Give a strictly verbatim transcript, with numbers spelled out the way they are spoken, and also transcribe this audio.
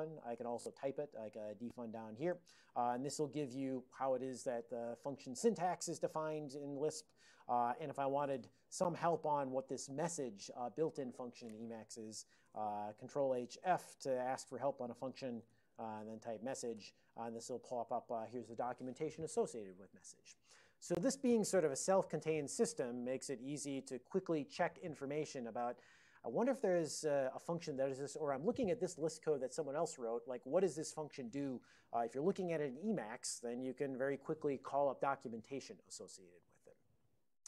I can also type it like a defun down here, uh, and this will give you how it is that the function syntax is defined in Lisp, uh, and if I wanted some help on what this message uh, built-in function in Emacs is, uh, Control H F to ask for help on a function, uh, and then type message, uh, and this will pop up, uh, here's the documentation associated with message. So this being sort of a self-contained system makes it easy to quickly check information about, I wonder if there's uh, a function that is this, or I'm looking at this Lisp code that someone else wrote, like what does this function do? Uh, if you're looking at it in Emacs, then you can very quickly call up documentation associated with it.